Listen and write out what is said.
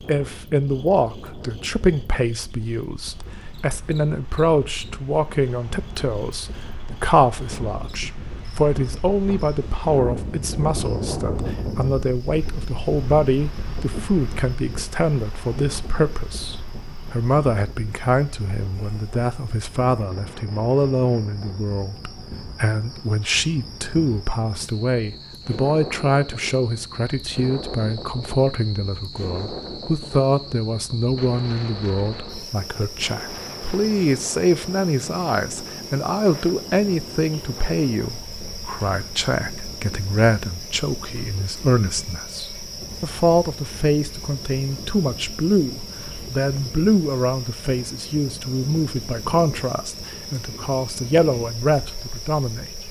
if in the walk the tripping pace be used, as in an approach to walking on tiptoes, the calf is large, for it is only by the power of its muscles that, under the weight of the whole body, the foot can be extended for this purpose. Her mother had been kind to him when the death of his father left him all alone in the world, and when she too passed away, the boy tried to show his gratitude by comforting the little girl, who thought there was no one in the world like her Jack. "Please save Nanny's eyes, and I'll do anything to pay you," cried Jack, getting red and choky in his earnestness. The fault of the face to contain too much blue, then blue around the face is used to remove it by contrast and to cause the yellow and red to predominate.